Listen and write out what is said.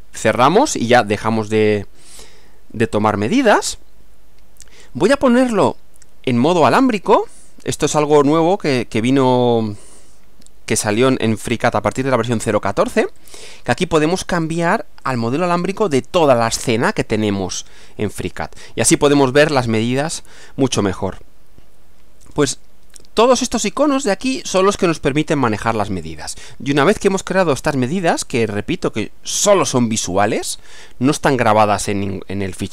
cerramos y ya dejamos de tomar medidas. Voy a ponerlo en modo alámbrico. Esto es algo nuevo que salió en FreeCAD a partir de la versión 0.14, que aquí podemos cambiar al modelo alámbrico de toda la escena que tenemos en FreeCAD, y así podemos ver las medidas mucho mejor. Pues todos estos iconos de aquí son los que nos permiten manejar las medidas. Y una vez que hemos creado estas medidas, que repito que solo son visuales, no están grabadas en el fichero